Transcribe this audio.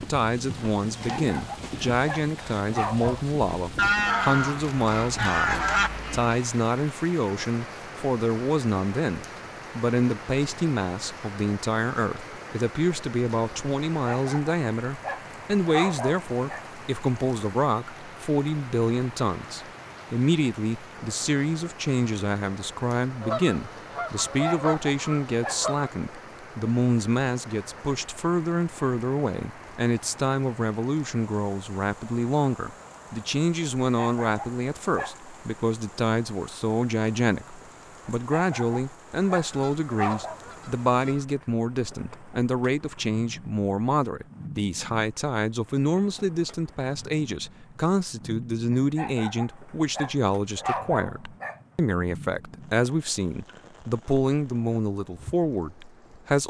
Tides at once begin. Gigantic tides of molten lava, hundreds of miles high. Tides not in free ocean, for there was none then, but in the pasty mass of the entire Earth. It appears to be about 20 miles in diameter, and weighs, therefore, if composed of rock, 40 billion tons. Immediately, the series of changes I have described begin. The speed of rotation gets slackened, the moon's mass gets pushed further and further away, and its time of revolution grows rapidly longer. The changes went on rapidly at first, because the tides were so gigantic. But gradually, and by slow degrees, the bodies get more distant, and the rate of change more moderate. These high tides of enormously distant past ages constitute the denuding agent which the geologist required. Primary effect, as we've seen, the pulling the moon a little forward, has